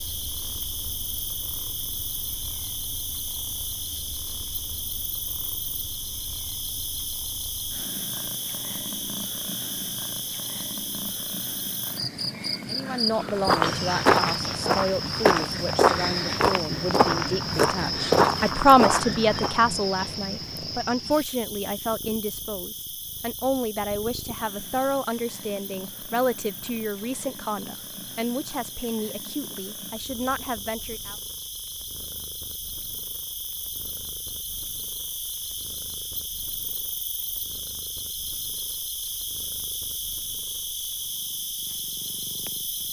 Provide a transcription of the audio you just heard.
Anyone not belonging to that class of spoilt fools which surround the throne would have been deeply touched. I promised to be at the castle last night, but unfortunately I felt indisposed, and only that I wished to have a thorough understanding relative to your recent conduct, and which has pained me acutely. I should not have ventured out.